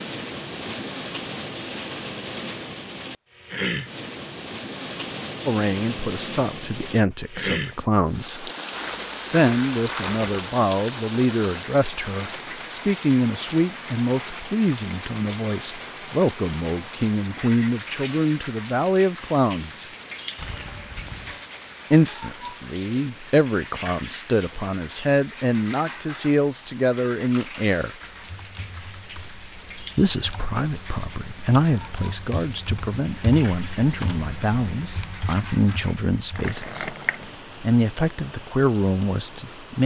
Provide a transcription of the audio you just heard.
rang and put a stop to the antics of the clowns. Then, with another bow, the leader addressed her, speaking in a sweet and most pleasing tone of voice. "Welcome, O King and Queen of Children, to the Valley of Clowns." Instantly, every clown stood upon his head and knocked his heels together in the air. "This is private property, and I have placed guards to prevent anyone entering my valleys, blocking children's spaces." And the effect of the queer room was to